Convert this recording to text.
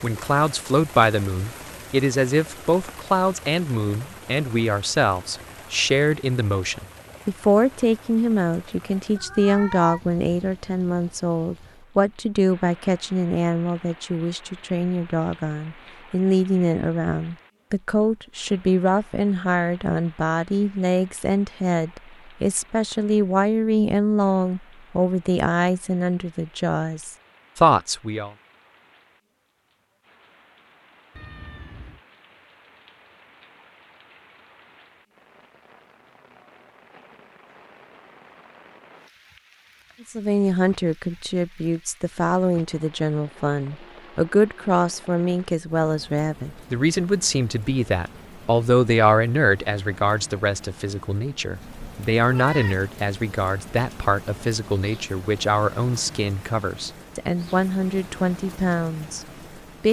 When clouds float by the moon, it is as if both clouds and moon, and we ourselves, shared in the motion. Before taking him out, you can teach the young dog when 8 or 10 months old what to do by catching an animal that you wish to train your dog on and leading it around. The coat should be rough and hard on body, legs, and head, especially wiry and long over the eyes and under the jaws. Thoughts we all Pennsylvania Hunter contributes the following to the general fund: a good cross for mink as well as rabbit. The reason would seem to be that, although they are inert as regards the rest of physical nature, they are not inert as regards that part of physical nature which our own skin covers. And 120 pounds.